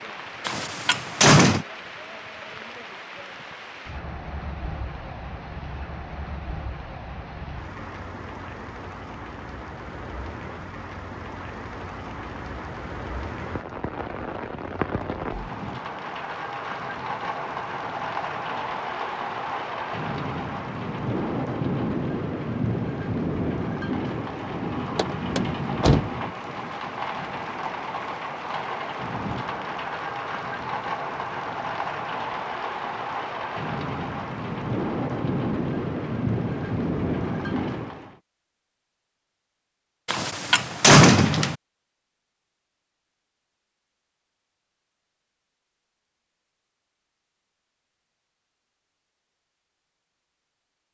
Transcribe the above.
(no speech)